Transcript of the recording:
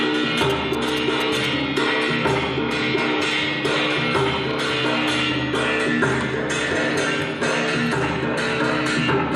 (no speech)